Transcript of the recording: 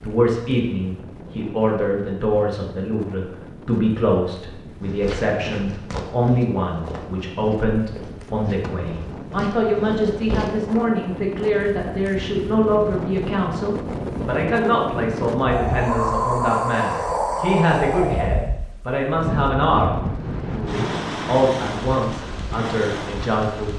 Towards evening, he ordered the doors of the Louvre to be closed, with the exception of only one, which opened on the quay. I thought Your Majesty had this morning declared that there should no longer be a council. But I cannot place all my dependence upon that man. He has a good head, but I must have an arm, which all at once uttered a joyful